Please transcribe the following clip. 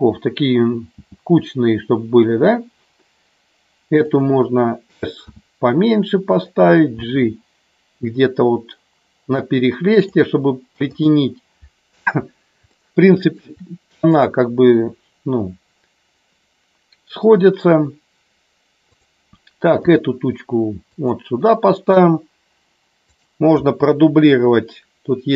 вот такие кучные, чтобы были, да? Эту можно S поменьше поставить, G где-то вот на перехлесте, чтобы притянить. В принципе, она как бы, ну, сходится. Так, эту тучку вот сюда поставим. Можно продублировать. Тут есть